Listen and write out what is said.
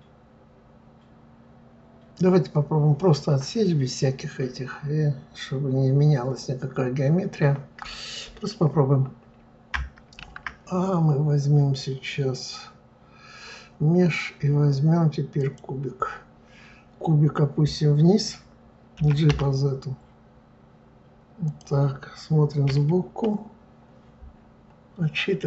Давайте попробуем просто отсечь без всяких этих, и чтобы не менялась никакая геометрия. Просто попробуем. Мы возьмем сейчас меш и возьмем теперь кубик. Кубик опустим вниз, G по Z. Так, смотрим сбоку. Отсчитываем.